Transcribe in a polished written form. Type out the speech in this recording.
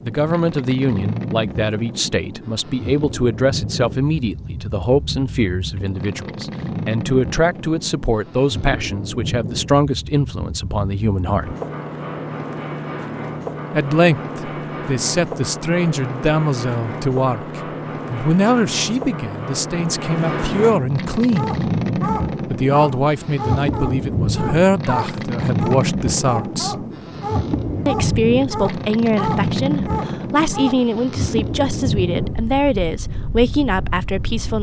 The government of the Union, like that of each state, must be able to address itself immediately to the hopes and fears of individuals, and to attract to its support those passions which have the strongest influence upon the human heart. At length, they set the stranger damosel to work, and whenever she began, the stains came up pure and clean. But the old wife made the knight believe it was her daughter had washed the sarks. Experience both anger and affection. Last evening it went to sleep just as we did, and there it is, waking up after a peaceful